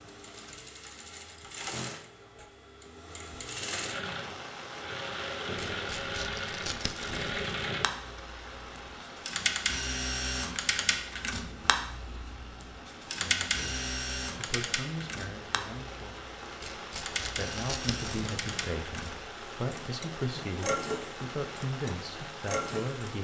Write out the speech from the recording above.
Plutonius married a young court that Alcmene had been taken, but as he proceeded, he felt convinced that whoever he